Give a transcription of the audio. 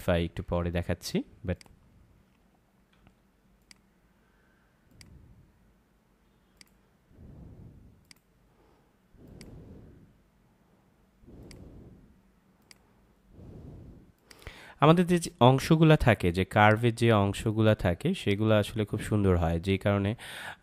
একটু পরে দেখাচ্ছি বাট আমাদের যে অংশগুলো থাকে যে কার্ভের যে অংশগুলো থাকে সেগুলো আসলে খুব সুন্দর হয় যে কারণে